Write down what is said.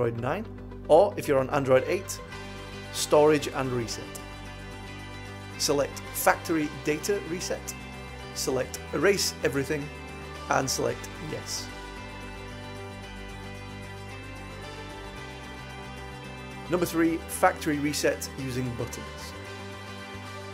Android 9, or if you're on Android 8, storage and reset. Select factory data reset, select erase everything, and select yes. Number 3, factory reset using buttons.